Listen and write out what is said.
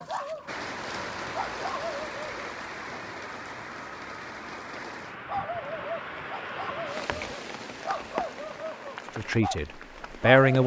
Retreated, bearing away.